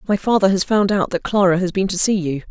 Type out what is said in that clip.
My father has found out that Clara has been to see you.